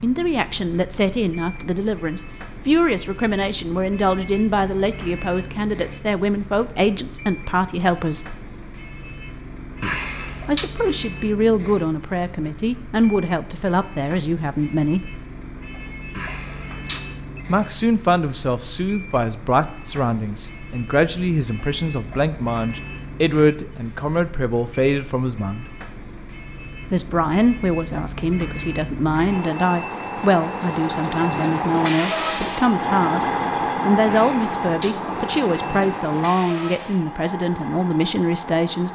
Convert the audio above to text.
In the reaction that set in after the deliverance, furious recrimination were indulged in by the lately opposed candidates, their womenfolk, agents, and party helpers. I suppose she'd be real good on a prayer committee, and would help to fill up there, as you haven't many. Mark soon found himself soothed by his bright surroundings, and gradually his impressions of Blancmange, Edward, and Comrade Preble faded from his mind. There's Brian, we always ask him because he doesn't mind, and I do sometimes when there's no one else, but it comes hard. And there's old Miss Furby, but she always prays so long and gets in the president and all the missionary stations,